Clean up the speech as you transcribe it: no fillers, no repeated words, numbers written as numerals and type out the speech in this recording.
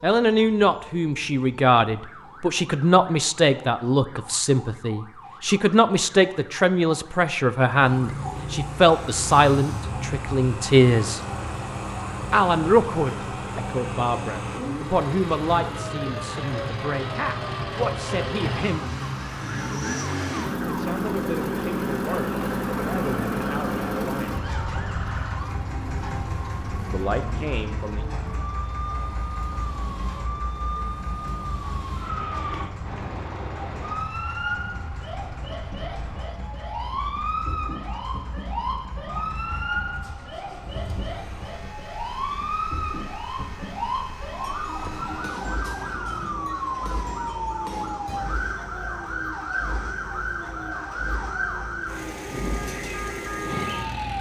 Eleanor knew not whom she regarded, but she could not mistake that look of sympathy. She could not mistake the tremulous pressure of her hand. She felt the silent, trickling tears. Alan Rookwood, echoed Barbara, upon whom a light seemed suddenly to break. What said he of him? It sounded a bit of a painful word, rather than an outright alliance. The light came from the...